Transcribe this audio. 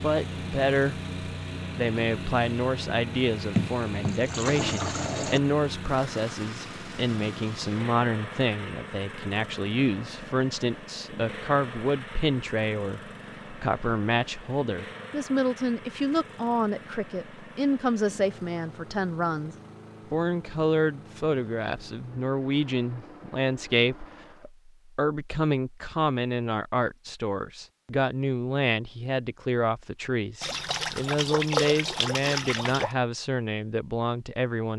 but better. They may apply Norse ideas of form and decoration, and Norse processes in making some modern thing that they can actually use. For instance, a carved wood pin tray or copper match holder. Miss Middleton, if you look on at cricket, in comes a safe man for 10 runs. Foreign-colored photographs of Norwegian landscape are becoming common in our art stores. Got new land, he had to clear off the trees. In those olden days, a man did not have a surname that belonged to everyone